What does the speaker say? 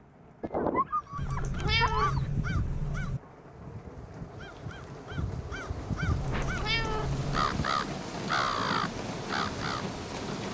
(no speech)